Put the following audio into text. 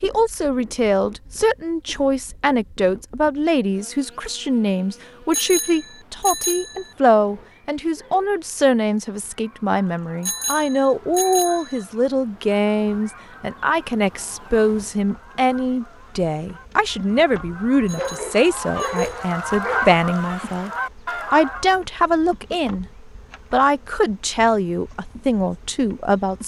He also retailed certain choice anecdotes about ladies whose Christian names were chiefly Totty and Flo, and whose honored surnames have escaped my memory. I know all his little games, and I can expose him any day. I should never be rude enough to say so, I answered, fanning myself. I don't have a look in, but I could tell you a thing or two about